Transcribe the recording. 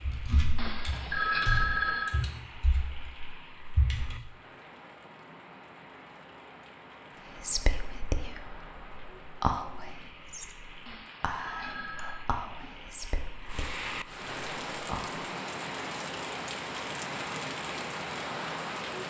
Peace be with you always. I will always be with you.